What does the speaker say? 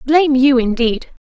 Blame you indeed.